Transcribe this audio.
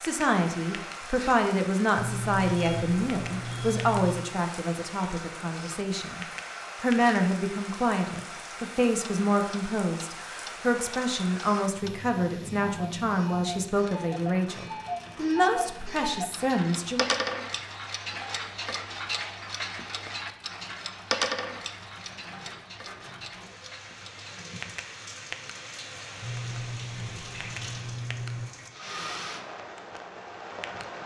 Society, provided it was not society at the meal, was always attractive as a topic of conversation. Her manner had become quieter, her face was more composed, her expression almost recovered its natural charm while she spoke of Lady Rachel. Most precious sermons,